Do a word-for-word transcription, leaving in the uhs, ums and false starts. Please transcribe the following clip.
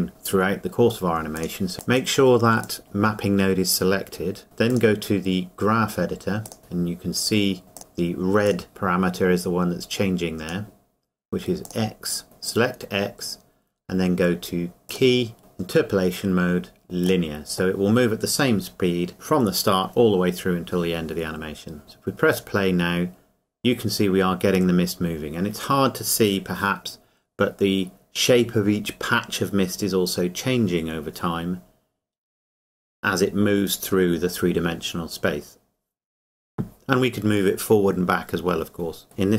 throughout the course of our animation. So make sure that mapping node is selected, then go to the graph editor, and you can see the red parameter is the one that's changing there, which is X. Select X and then go to key, interpolation mode, linear. So it will move at the same speed from the start all the way through until the end of the animation. So if we press play now, you can see we are getting the mist moving, and it's hard to see perhaps, but the shape of each patch of mist is also changing over time as it moves through the three-dimensional space. And we could move it forward and back as well, of course. In this